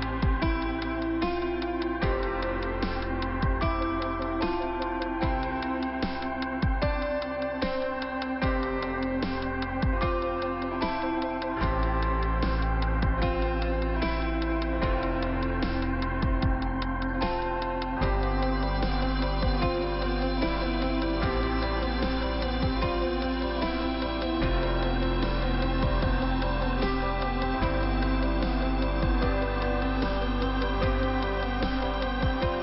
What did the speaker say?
(no speech)